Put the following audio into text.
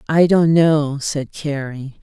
I don't know, said Carrie.